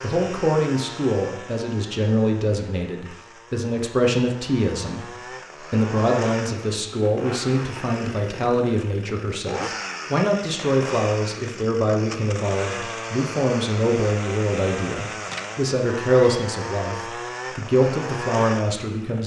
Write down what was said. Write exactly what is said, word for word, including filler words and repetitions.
The whole Korean school, as it is generally designated, is an expression of Teaism. In the broad lines of this school, we seem to find the vitality of nature herself. Why not destroy flowers if thereby we can evolve new forms ennobling the world idea? This utter carelessness of life, the guilt of the flower master becomes